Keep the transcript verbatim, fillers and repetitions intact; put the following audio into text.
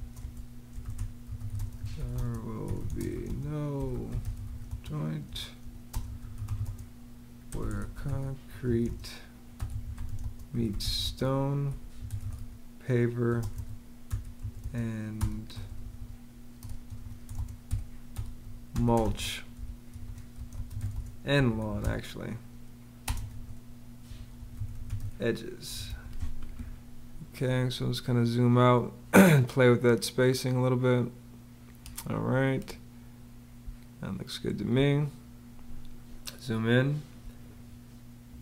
There will be no joint where concrete meets stone, paver, and mulch, and lawn actually, edges. Okay, so let's kind of zoom out and play with that spacing a little bit. Alright, that looks good to me. Zoom in.